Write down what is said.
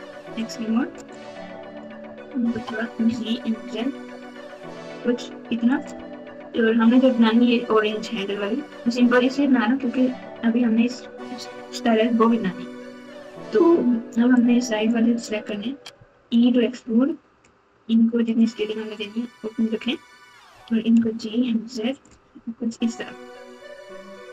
Next remote जी engine कुछ इतना। और हमने जो बनानी है ऑरेंज हैंडल वाली, सिंपल इसे बनाना क्योंकि अभी हमने इस तरह वो बनानी। तो अब हमने साइड वाले सेलेक्ट करने ई टू एक्सट्रूड, इनको जितनी स्केलिंग हमें देनी है उतनी रखें और इनको जी एंड जेड कुछ इस तरह।